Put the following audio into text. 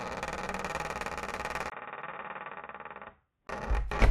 (no speech)